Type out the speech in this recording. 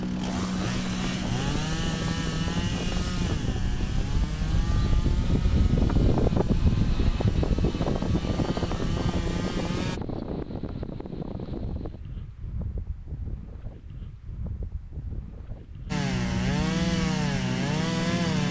(no speech)